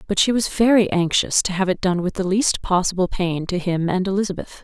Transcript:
but she was very anxious to have it done with the least possible pain to him and Elizabeth.